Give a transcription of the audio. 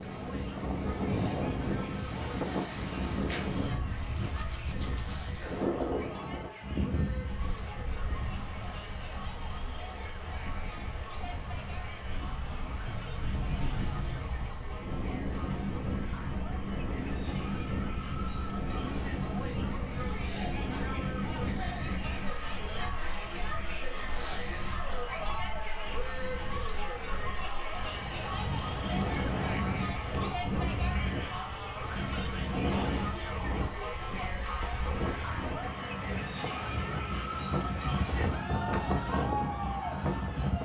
(no speech)